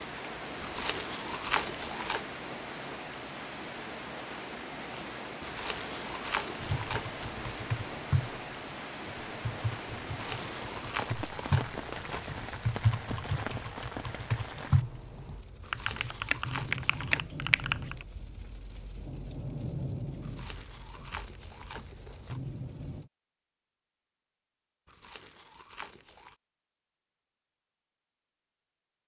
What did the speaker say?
(no speech)